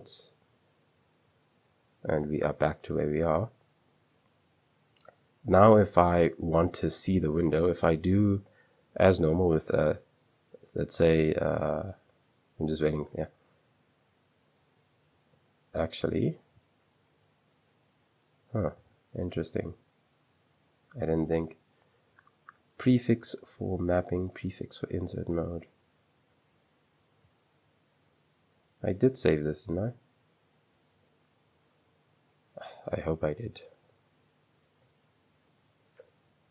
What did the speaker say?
And we are back to where we are. Now if I want to see the window, if I do as normal with let's say I'm just waiting, yeah. Actually, interesting. I didn't think. Prefix for mapping, prefix for insert mode. I did save this, didn't I? I hope I did.